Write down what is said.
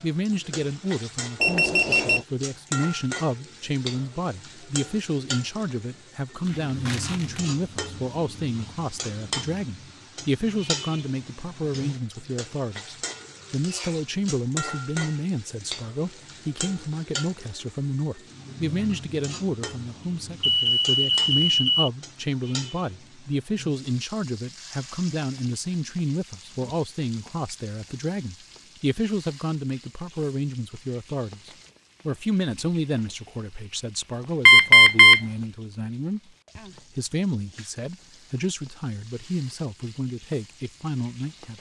We have managed to get an order from the Home Secretary for the exhumation of Chamberlain's body. The officials in charge of it have come down in the same train with us. We're all staying across there at the Dragon. The officials have gone to make the proper arrangements with your authorities. Then this fellow Chamberlain must have been the man, said Spargo. He came to Market Milcaster from the north. We have managed to get an order from the Home Secretary for the exhumation of Chamberlain's body. The officials in charge of it have come down in the same train with us. We're all staying across there at the Dragon. The officials have gone to make the proper arrangements with your authorities. For a few minutes, only then, Mr. Quarterpage, said Spargo as they followed the old man into his dining room. His family, he said, had just retired, but he himself was going to take a final nightcap